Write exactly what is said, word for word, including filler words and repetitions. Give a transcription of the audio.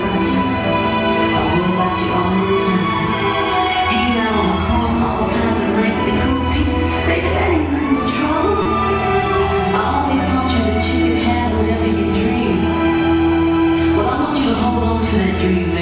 (no speech)